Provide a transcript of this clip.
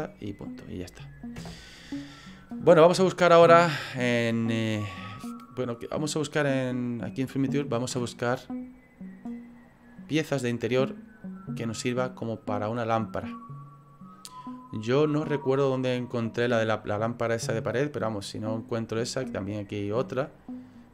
y punto, y ya está. Bueno, vamos a buscar ahora en... bueno, vamos a buscar aquí en Filmitour, vamos a buscar piezas de interior que nos sirva como para una lámpara. Yo no recuerdo dónde encontré la lámpara esa de pared, pero vamos, si no encuentro esa, también aquí hay otra.